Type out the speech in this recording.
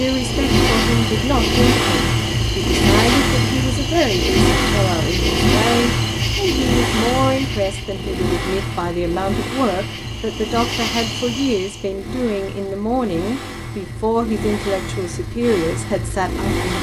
Their respect for him did not hurt him. He decided that he was a very decent fellow in his way, and he was more impressed than he would admit by the amount of work that the doctor had for years been doing in the morning before his intellectual superiors had sat up in